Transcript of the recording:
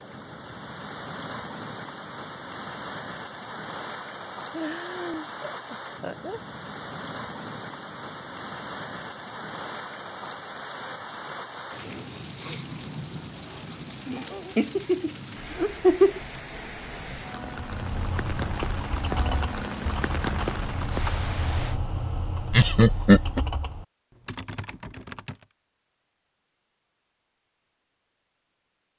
(no speech)